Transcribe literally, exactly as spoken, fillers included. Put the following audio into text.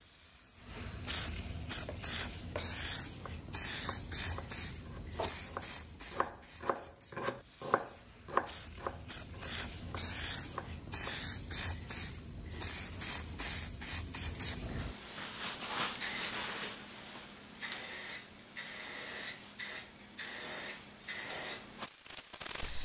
(no speech)